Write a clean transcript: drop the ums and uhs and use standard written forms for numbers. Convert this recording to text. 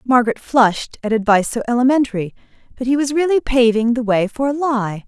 Margaret flushed at advice so elementary, but he was really paving the way for a lie.